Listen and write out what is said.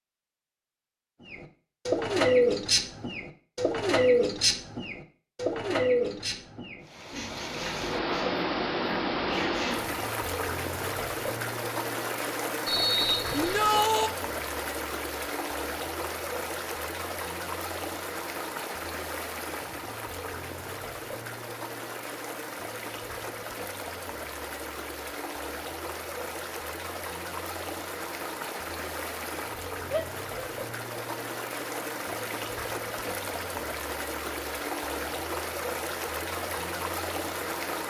(no speech)